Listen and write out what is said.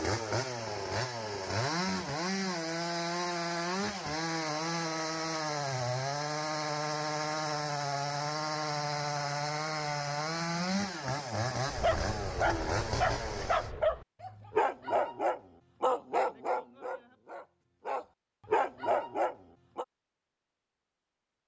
(no speech)